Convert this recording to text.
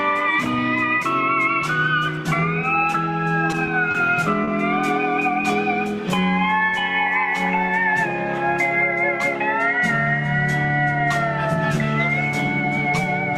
(no speech)